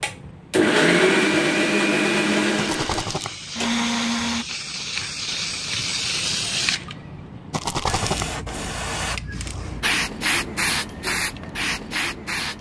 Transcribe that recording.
(no speech)